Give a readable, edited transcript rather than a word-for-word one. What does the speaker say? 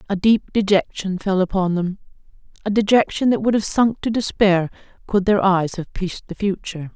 A deep dejection fell upon them, a dejection that would have sunk to despair could their eyes have pierced the future.